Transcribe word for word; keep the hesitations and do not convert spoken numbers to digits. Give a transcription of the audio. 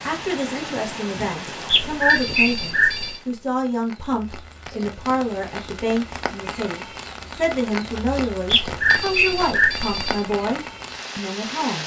After this interesting event, some old acquaintance, who saw young Pump in the parlour at the bank in the city, said to him familiarly, "How's your wife, Pump, my boy?" and then went home.